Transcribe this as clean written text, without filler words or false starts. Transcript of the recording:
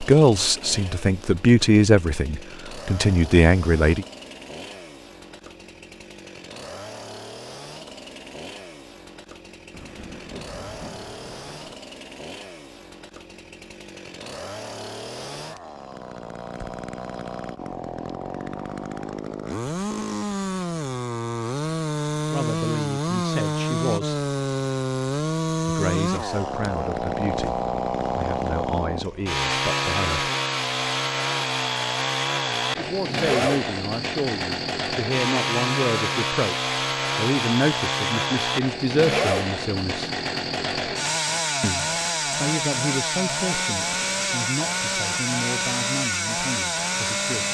Girls seem to think that beauty is everything, continued the angry lady. Brother believed and said she was. The Greys are so proud of her beauty. They have no eyes or ears but for her. It was very moving, I assure you, to hear not one word of reproach, or even notice of Miss Miskin's desertion in this illness. Say that he was so fortunate as not to take any more bad money in pennies for his gift.